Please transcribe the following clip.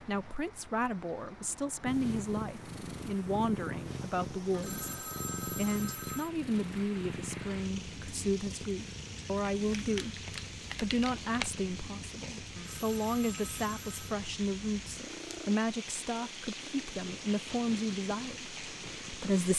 Now Prince Ratibor was still spending his life in wandering about the woods, and not even the beauty of the spring could soothe his grief. Or I will do, but do not ask the impossible. So long as the sap was fresh in the roots, the magic stuff could keep them in the forms you desired. But as the